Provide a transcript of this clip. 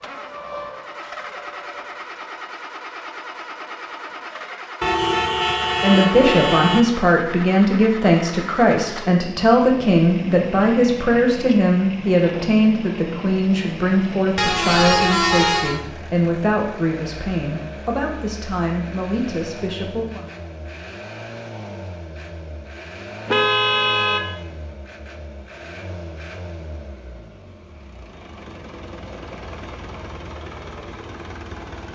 And the bishop on his part began to give thanks to Christ, and to tell the king that by his prayers to him he had obtained that the queen should bring forth the child in safety, and without grievous pain. About this time Mellitus, bishop of